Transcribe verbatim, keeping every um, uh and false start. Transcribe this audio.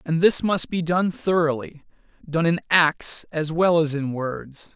and this must be done thoroughly, done in acts as well as in words.